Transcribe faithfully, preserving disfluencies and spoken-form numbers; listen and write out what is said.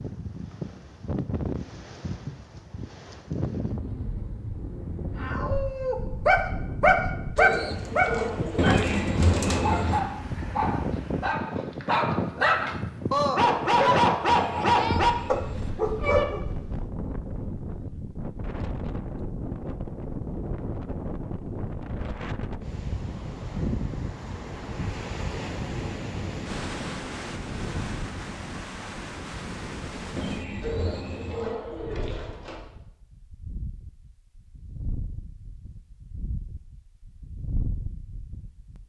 (no speech)